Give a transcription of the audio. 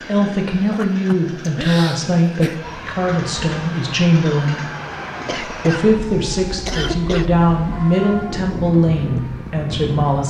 Elphick never knew until last night that Carletstone is Chamberlain. The 5th or 6th as you go down Middle Temple Lane, answered Mollis.